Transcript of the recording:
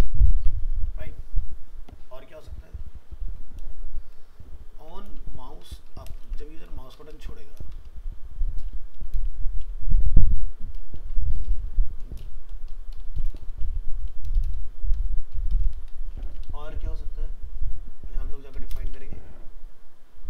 Right. और क्या हो सकता है, ऑन माउस अप, जब यूजर माउस बटन छोड़ेगा, और क्या हो सकता है हम लोग जाकर डिफाइन करेंगे,